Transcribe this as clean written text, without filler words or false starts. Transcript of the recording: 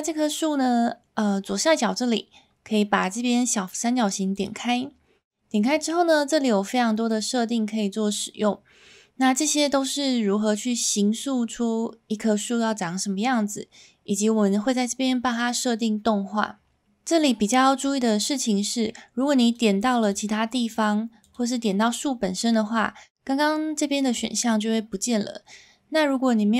这棵树呢，左下角这里可以把这边小三角形点开，点开之后呢，这里有非常多的设定可以做使用。那这些都是如何去形塑出一棵树要长什么样子，以及我们会在这边帮它设定动画。这里比较要注意的事情是，如果你点到了其他地方，或是点到树本身的话，刚刚这边的选项就会不见了。那如果你没